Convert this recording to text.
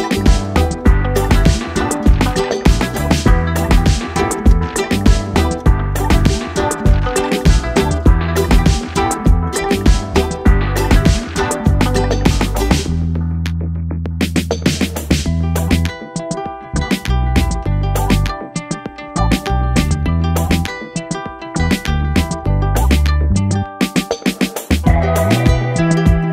(no speech)